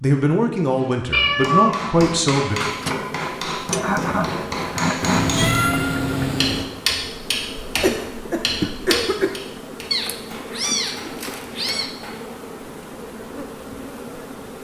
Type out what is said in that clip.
They have been working all winter, but not quite so bitter.